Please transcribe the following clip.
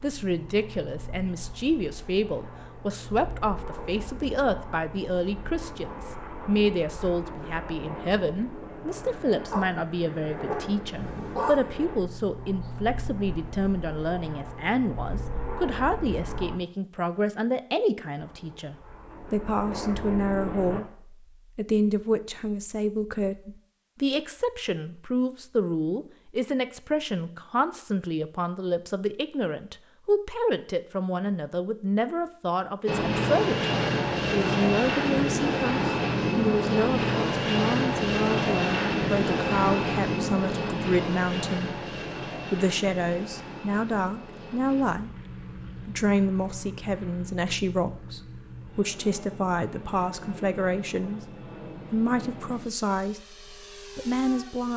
This ridiculous and mischievous fable was swept off the face of the earth by the early Christians. May their souls be happy in heaven. Mr. Phillips might not be a very good teacher, but a pupil so inflexibly determined on learning as Anne was could hardly escape making progress under any kind of teacher. They passed into a narrow hall, at the end of which hung a sable curtain. The exception proves the rule is an expression constantly upon the lips of the ignorant, who parrot it from one another with never a thought of its absurdity. There was nobody in the house, and there was no applause for miles and miles away, where the cloud-capped summit of the dread mountain, with the shadows, now dark, now light, betraying the mossy caverns and ashy rocks, which testified the past conflagrations, and might have prophesied, but man is blind.